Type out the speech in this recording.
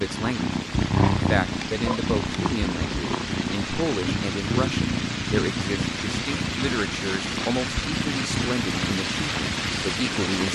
its language. In fact, that in the Bohemian language, in Polish and in Russian, there exist distinct literatures almost equally splendid in achievement, but equally